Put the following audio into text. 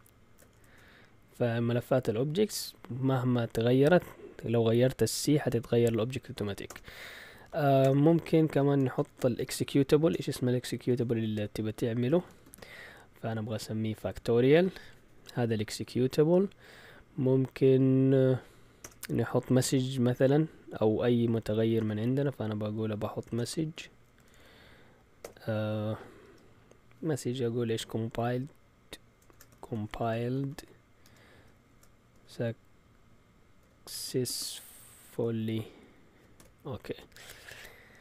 فملفات الاوبجكتس مهما تغيرت، لو غيرت السي هتتغير الاوبجكت اوتوماتيك. ممكن كمان نحط الاكسكيوتابل. ايش اسم الاكسكيوتابل اللي تبى تعمله؟ فانا ابغى اسميه فاكتوريال. هذا الاكسكيوتابل. ممكن نحط مسج مثلا او اي متغير من عندنا، فانا بقول بحط مسج مسج اقول ايش compiled successfully. اوكي